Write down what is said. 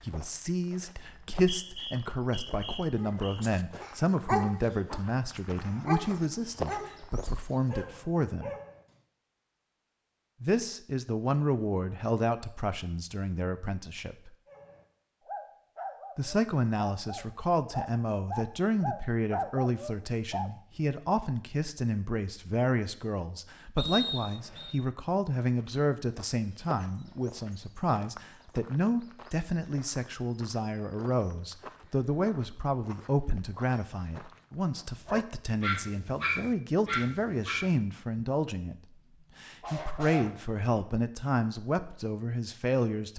He was seized, kissed, and caressed by quite a number of men, some of whom endeavored to masturbate him, which he resisted, but performed it for them. This is the one reward held out to Prussians during their apprenticeship. The psychoanalysis recalled to M.O. that during the period of early flirtation, he had often kissed and embraced various girls, but likewise he recalled having observed at the same time, with some surprise, that no definitely sexual desire arose, though the way was probably open to gratify it, once to fight the tendency and felt very guilty and very ashamed for indulging it. He prayed for help and at times wept over his failures